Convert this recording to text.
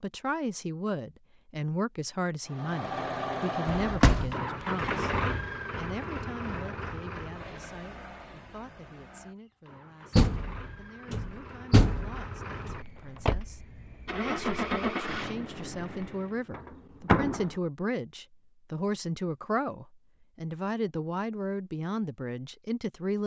But try as he would, and work as hard as he might, he could never forget his promise. And every time he let the baby out of his sight, he thought that he had seen it for the last time. "And there is no time to be lost," answered the princess. And as she spoke, she changed herself into a river, the prince into a bridge, the horse into a crow, and divided the wide road beyond the bridge into 3 little